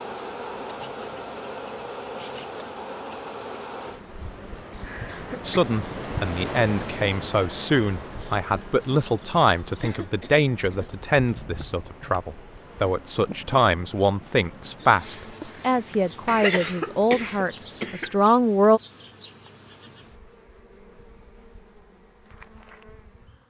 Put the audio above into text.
Sudden, and the end came so soon, I had but little time to think of the danger that attends this sort of travel, though at such times one thinks fast. Just as he had quieted his old heart, a strong whirl